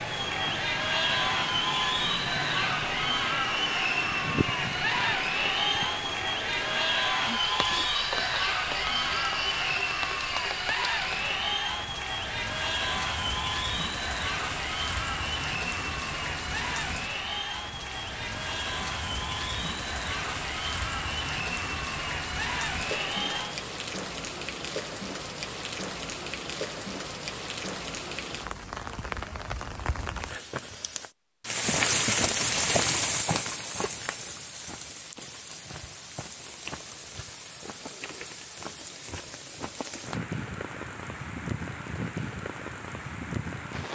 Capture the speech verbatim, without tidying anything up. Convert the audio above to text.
(no speech)